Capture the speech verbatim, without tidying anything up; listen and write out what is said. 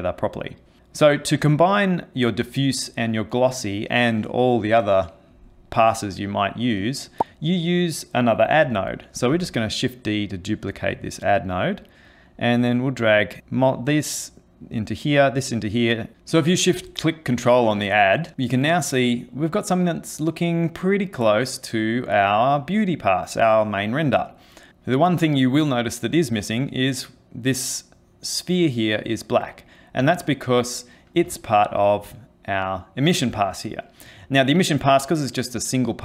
that properly. So to combine your diffuse and your glossy and all the other passes you might use, you use another add node. So we're just going to shift D to duplicate this add node, and then we'll drag this into here, this into here. So if you shift click control on the add, you can now see we've got something that's looking pretty close to our beauty pass, our main render. The one thing you will notice that is missing is this sphere here is black, and that's because it's part of our emission pass here. Now the emission pass, because it's just a single